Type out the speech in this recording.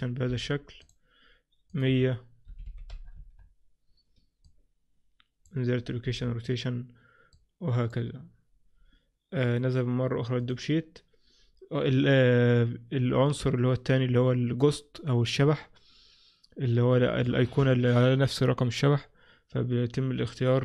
بهذا الشكل 100 insert location rotation وهكذا. نذهب مرة أخرى للدوب شيت. العنصر اللي هو التاني اللي هو الجوست أو الشبح اللي هو الأيقونة اللي على نفس رقم الشبح، فبيتم الاختيار